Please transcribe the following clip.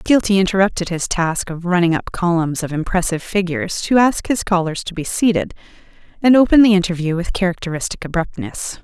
Guilty interrupted his task of running up columns of impressive figures to ask his callers to be seated, and opened the interview with characteristic abruptness.